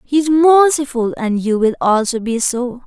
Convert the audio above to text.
He is merciful, and you will also be so.